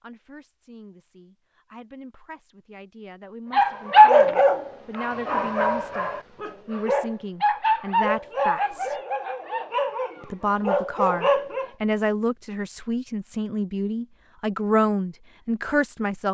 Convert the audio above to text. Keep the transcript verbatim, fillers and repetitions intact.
On first seeing the sea, I had been impressed with the idea that we must have been falling, but now there could be no mistake. We were sinking, and that fast. At the bottom of the car, and as I looked at her sweet and saintly beauty, I groaned and cursed myself